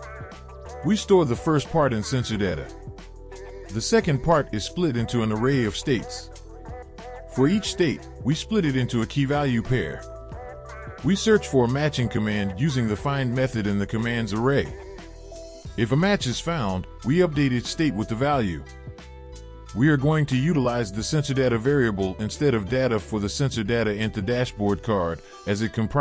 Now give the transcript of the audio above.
We store the first part in sensor data. The second part is split into an array of states. For each state, we split it into a key-value pair. We search for a matching command using the find method in the commands array. If a match is found, we update its state with the value. We are going to utilize the sensor data variable instead of data for the sensor data into dashboard card, as it comprises